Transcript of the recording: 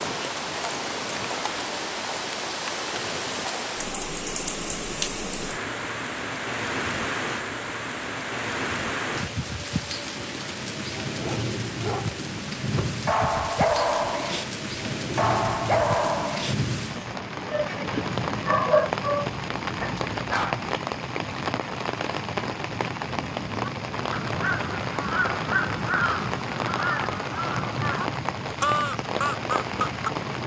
(no speech)